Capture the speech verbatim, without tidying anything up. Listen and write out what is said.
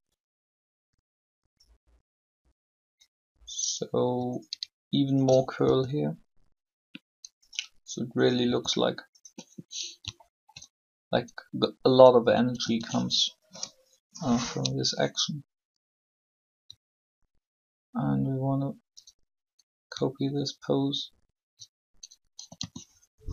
So even more curl here. So it really looks like like a lot of energy comes uh, from this action. And we want to copy this pose